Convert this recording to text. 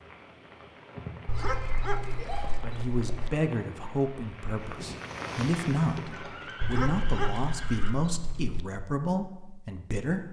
But he was beggared of hope and purpose, and if not, would not the loss be most irreparable and bitter?